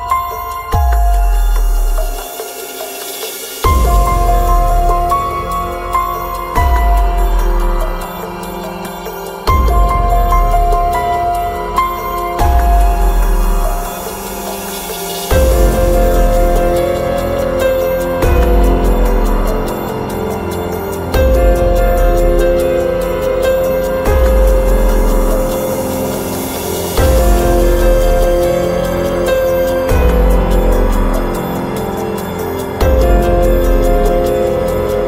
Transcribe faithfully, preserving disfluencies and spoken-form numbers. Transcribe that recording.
(no speech)